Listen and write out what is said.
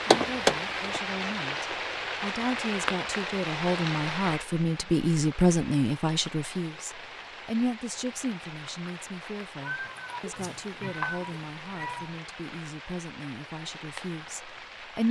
I doubt he has got too great a hold on my heart for me to be easy presently if I should refuse. And yet this gypsy information makes me fearful. He has got too great a hold on my heart for me to be easy presently if I should refuse.